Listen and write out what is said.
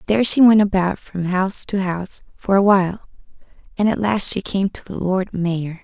There she went about from house to house for a while, and at last she came to the Lord Mayor.